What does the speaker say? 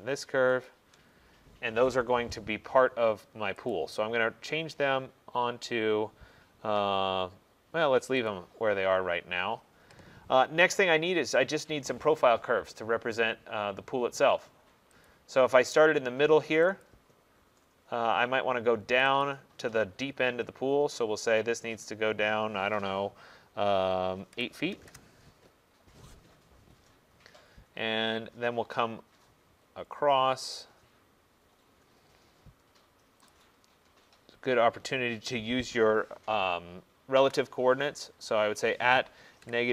this curve, and those are going to be part of my pool. So I'm going to change them onto, well, let's leave them where they are right now. Next thing I need is I just need some profile curves to represent the pool itself. So if I started in the middle here, I might want to go down to the deep end of the pool. So we'll say this needs to go down, I don't know, 8 feet. And then we'll come across. It's a good opportunity to use your relative coordinates. So I would say at